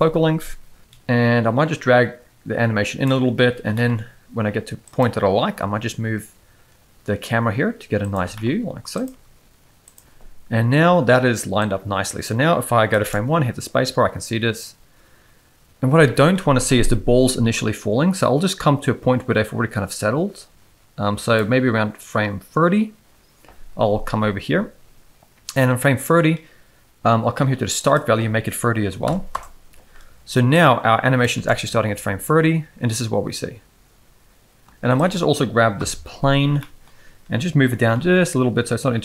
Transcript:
focal length, and I might just drag the animation in a little bit, and then when I get to a point that I like, I might just move the camera here to get a nice view like so. And now that is lined up nicely. So now if I go to frame 1, hit the spacebar, I can see this. And what I don't want to see is the balls initially falling. So I'll just come to a point where they've already kind of settled. So maybe around frame 30, I'll come over here. And on frame 30, I'll come here to the start value, make it 30 as well. So now our animation is actually starting at frame 30, and this is what we see. And I might just also grab this plane and just move it down just a little bit so it's not